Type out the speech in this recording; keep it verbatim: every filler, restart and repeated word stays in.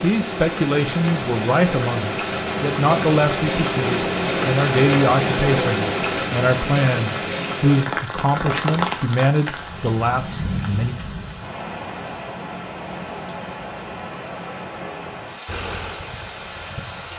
These speculations were rife among us, yet not the less we pursued, in our daily occupations and our plans, whose accomplishment demanded the lapse of many